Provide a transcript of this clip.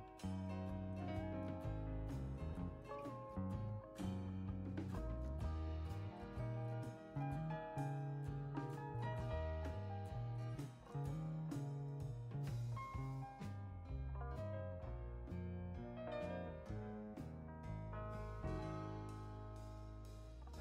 (no speech)